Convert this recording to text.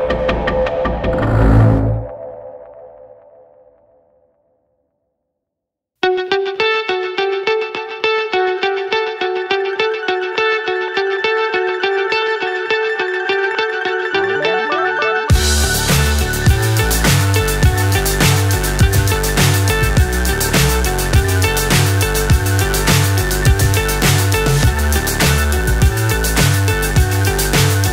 (no speech)